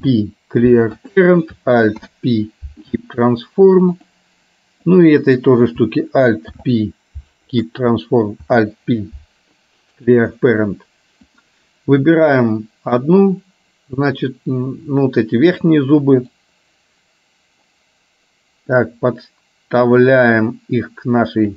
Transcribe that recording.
P Clear Current, Alt P Keep Transform. Ну и этой тоже штуки Alt P Keep Transform, Alt P Clear Parent. Выбираем одну, значит, ну, вот эти верхние зубы. Так, подставляем их к нашей